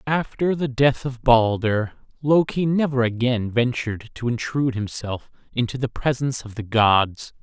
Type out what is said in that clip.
After the death of Balder, Loki never again ventured to intrude himself into the presence of the gods.